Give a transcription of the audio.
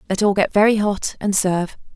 Let all get very hot and serve.